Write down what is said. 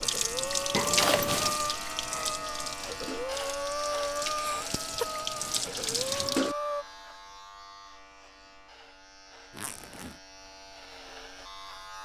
(no speech)